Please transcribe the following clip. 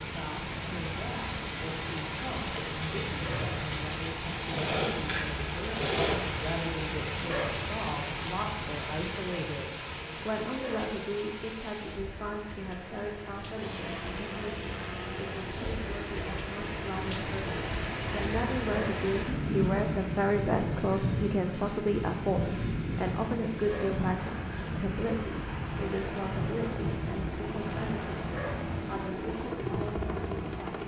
When under that degree, it has been found to have carried out benefits and information that never wears a good, he wears the very best clothes he can possibly afford, and often a good deal matter. Stability, responsibility, and superficiality are the